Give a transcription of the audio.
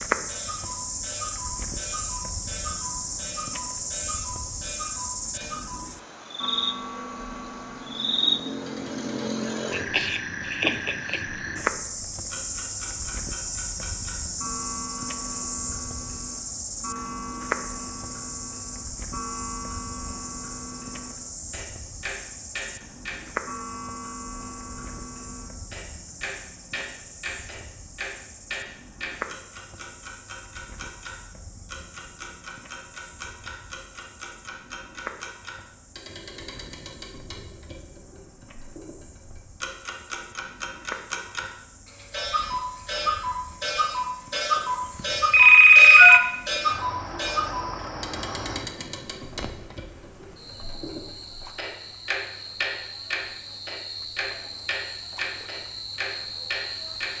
(no speech)